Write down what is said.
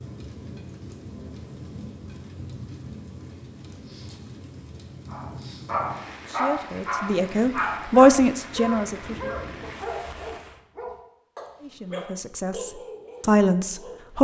She uttered the echo, voicing its generous appreciation of her success. Silence.